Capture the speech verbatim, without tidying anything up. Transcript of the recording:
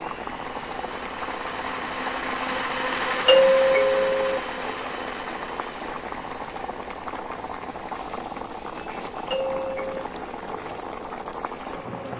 (no speech)